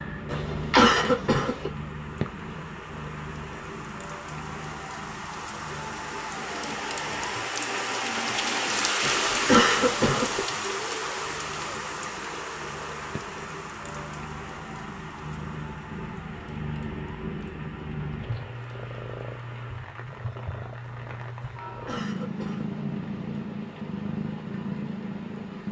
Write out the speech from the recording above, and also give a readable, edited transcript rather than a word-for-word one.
(no speech)